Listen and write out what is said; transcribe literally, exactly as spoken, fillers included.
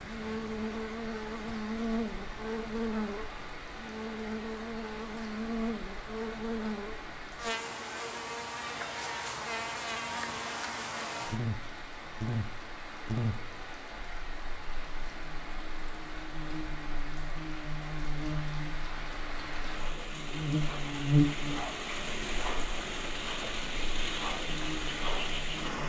(no speech)